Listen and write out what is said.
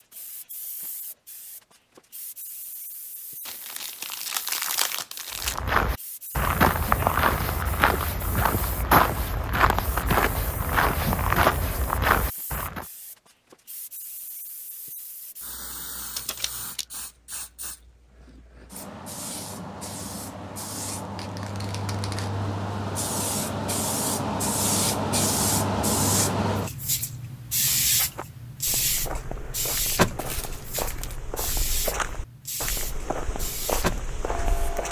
(no speech)